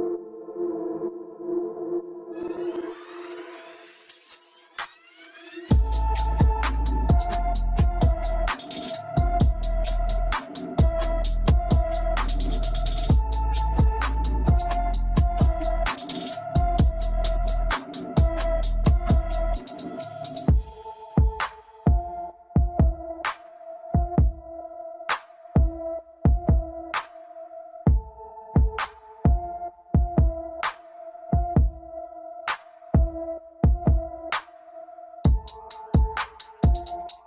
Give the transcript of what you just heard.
(no speech)